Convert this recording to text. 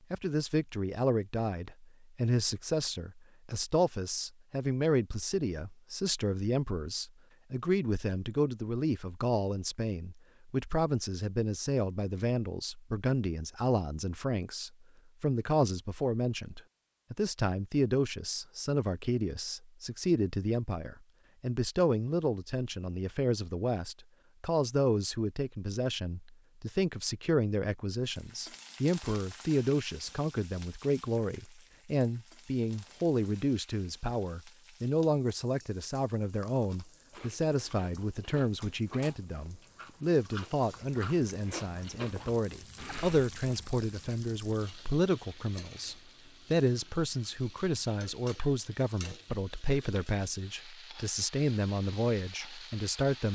After this victory Alaric died, and his successor, Astolphus, having married Placidia, sister of the emperors, agreed with them to go to the relief of Gaul and Spain, which provinces had been assailed by the Vandals, Burgundians, Alans, and Franks, from the causes before mentioned. At this time Theodosius, son of Arcadius, succeeded to the empire, and bestowing little attention on the affairs of the West, caused those who had taken possession to think of securing their acquisitions. The emperor Theodosius conquered them with great glory, and, being wholly reduced to his power, they no longer selected a sovereign of their own, but, satisfied with the terms which he granted them, lived and fought under his ensigns and authority. Other transported offenders were political criminals, that is, persons who criticize or oppose the government, but ought to pay for their passage, to sustain them on the voyage, and to start them